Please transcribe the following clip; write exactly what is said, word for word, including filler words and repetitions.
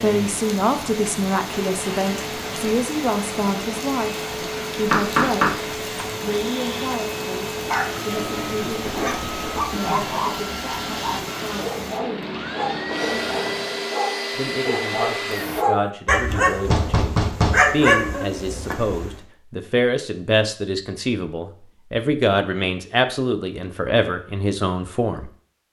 Very soon after this miraculous event, Zuzi asked out his wife, who had read really and quietly, she had concluded the book, and had to Then it is impossible that God should ever be willing to change. Being, as is supposed, the fairest and best that is conceivable, every God remains absolutely and forever in his own form.